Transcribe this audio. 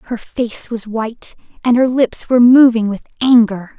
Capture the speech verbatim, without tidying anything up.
Her face was white, and her lips were moving with anger.